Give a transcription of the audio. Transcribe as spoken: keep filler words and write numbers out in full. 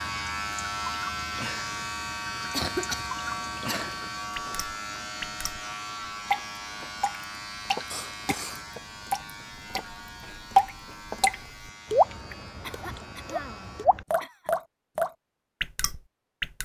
(no speech)